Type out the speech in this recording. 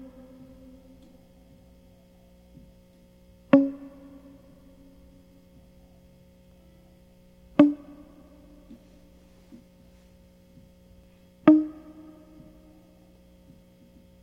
(no speech)